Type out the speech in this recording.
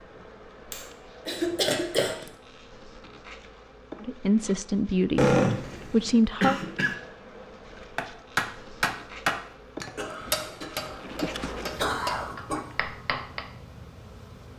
Insistent beauty, which seemed hard.